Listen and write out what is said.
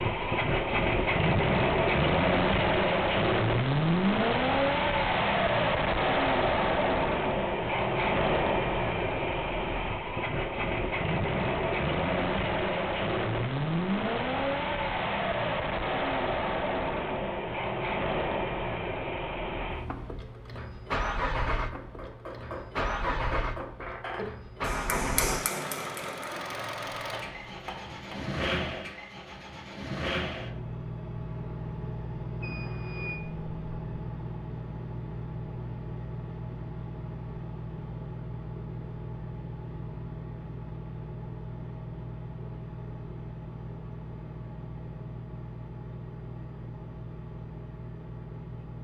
(no speech)